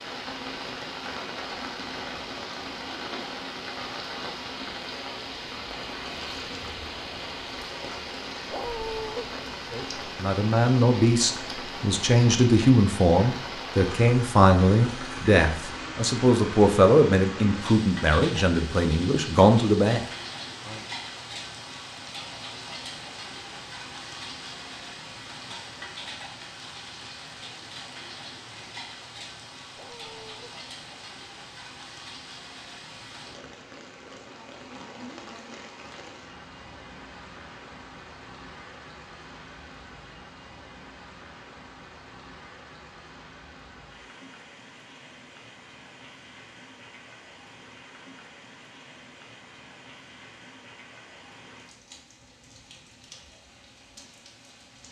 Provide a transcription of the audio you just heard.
Neither man nor beast was changed into human form. There came finally death. I suppose the poor fellow had made an imprudent marriage and, in plain English, gone to the bad.